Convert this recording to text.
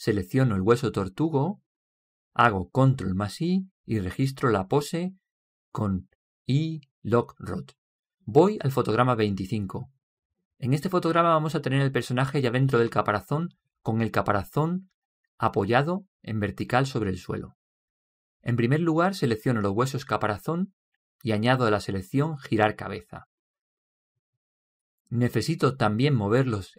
selecciono el hueso tortugo, hago Ctrl+I y registro la pose con I-Lock Rot. Voy al fotograma 25. En este fotograma vamos a tener el personaje ya dentro del caparazón, con el caparazón apoyado en vertical sobre el suelo. En primer lugar selecciono los huesos caparazón y añado a la selección girar cabeza. Necesito también moverlos